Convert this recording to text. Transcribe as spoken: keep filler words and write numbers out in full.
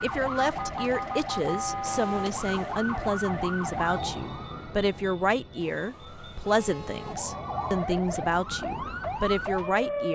If your left ear itches, someone is saying unpleasant things about you. But if your right ear, pleasant things, and things about you. But if your right ear